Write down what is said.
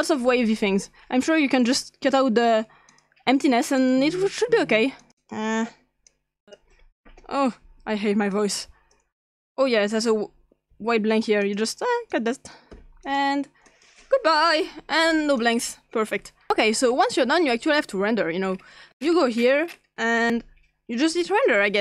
lots of wavy things. I'm sure you can just cut out the emptiness and it should be okay. Oh, I hate my voice. Oh yeah, it has a white blank here. You just cut that. And goodbye! And no blanks. Perfect. Okay, so once you're done, you actually have to render, you know. You go here and you just hit render, I guess.